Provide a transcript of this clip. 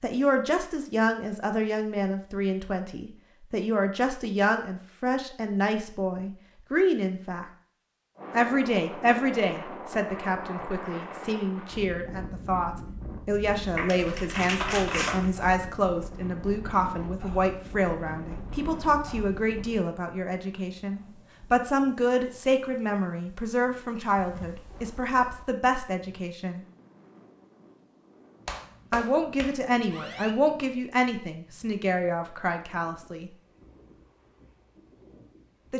that you are just as young as other young men of 23, that you are just a young and fresh and nice boy, green in fact. Every day, said the captain quickly, seeming cheered at the thought. Ilyusha lay with his hands folded and his eyes closed in a blue coffin with a white frill round it. People talk to you a great deal about your education, but some good, sacred memory, preserved from childhood, is perhaps the best education. I won't give it to anyone. I won't give you anything, Snegiryov cried callously.